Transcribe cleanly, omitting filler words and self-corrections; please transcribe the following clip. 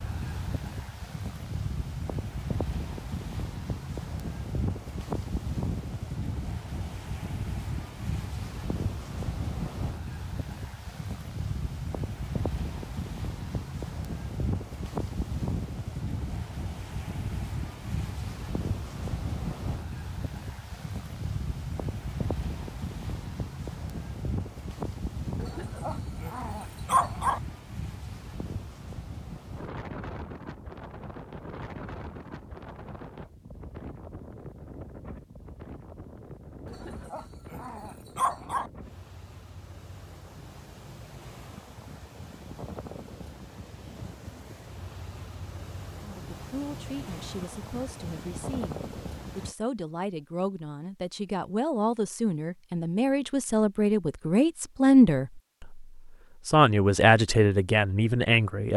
cruel treatment she was supposed to have received, which so delighted Grognon that she got well all the sooner, and the marriage was celebrated with great splendor. Sonia was agitated again and even angry